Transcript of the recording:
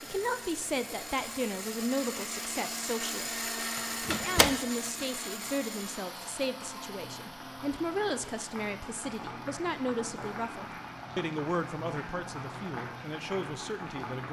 It cannot be said that that dinner was a notable success socially. The Allens and Miss Stacy exerted themselves to save the situation, and Marilla's customary placidity was not noticeably ruffled. Getting the word from other parts of the field, and it shows with certainty that a